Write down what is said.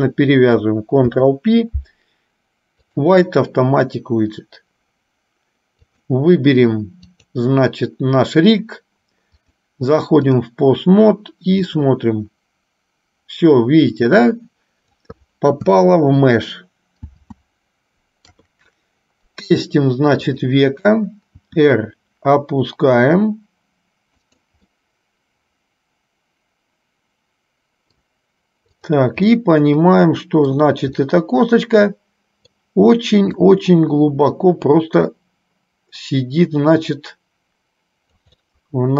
Перевязываем Ctrl-P. White Automatic Widget. Выберем, значит, наш риг. Заходим в Pose Mode и смотрим. Все, видите, да? Попало в Mesh. Тестим, значит, века. R опускаем. Так, и понимаем, что значит эта косточка очень-очень глубоко просто сидит, значит, в